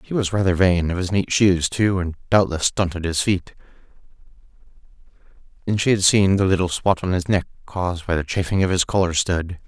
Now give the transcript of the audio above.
He was rather vain of his neat shoes, too, and doubtless stunted his feet. And she had seen the little spot on his neck caused by the chafing of his collar stud.